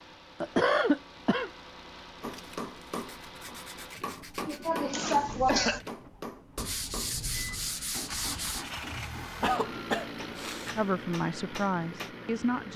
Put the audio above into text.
Cover from my surprise. He's not